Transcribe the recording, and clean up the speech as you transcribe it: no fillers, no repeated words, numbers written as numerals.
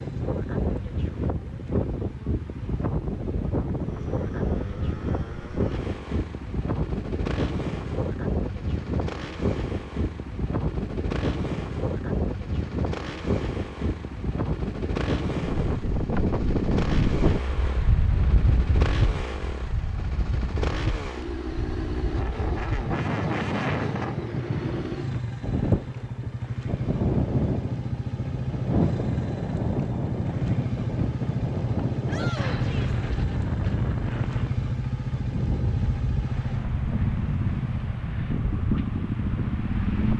(no speech)